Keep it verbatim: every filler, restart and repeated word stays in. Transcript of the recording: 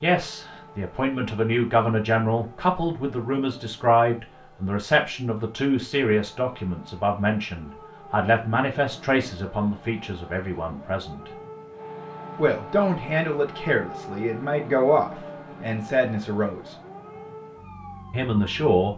Yes, the appointment of a new Governor-General, coupled with the rumours described and the reception of the two serious documents above mentioned, had left manifest traces upon the features of everyone present. Well, don't handle it carelessly, it might go off, and sadness arose. Him and the Shaw